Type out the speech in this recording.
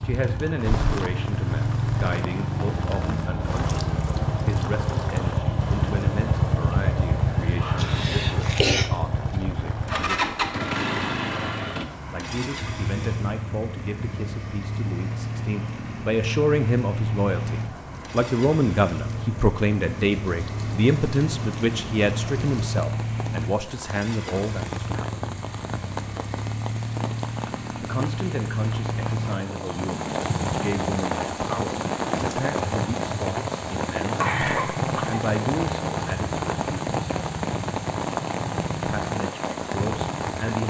She has been an inspiration to Matt, guiding, often unconsciously, his restless energy into an immense variety of creations in literature, art, music, and literature. Like Judas, he went at nightfall to give the kiss of peace to Louis XVI by assuring him of his loyalty. Like the Roman governor, he proclaimed at daybreak the impotence with which he had stricken himself, and washed his hands of all that was to come. The constant and conscious exercise of her will, which gave woman much power, attacked the weak spots in man's nature, and by doing so added to his weakness. Patronage, coercion, and the